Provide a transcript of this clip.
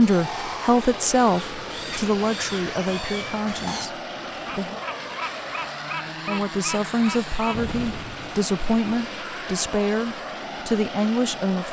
health itself to the luxury of a pure conscience, and with the sufferings of poverty, disappointment, despair, to the anguish of